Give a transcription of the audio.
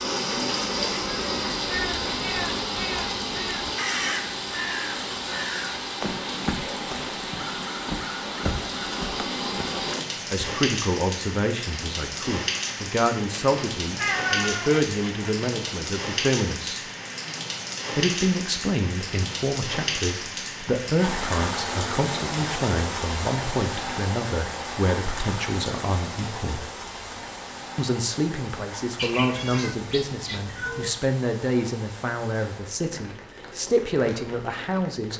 As critical observations as I could, the guard insulted him and referred him to the management of the terminus. It has been explained in former chapters that Earth currents are constantly flowing from one point to another where the potentials are unequal. And sleeping places for large numbers of businessmen who spend their days in the foul air of the city, stipulating that the houses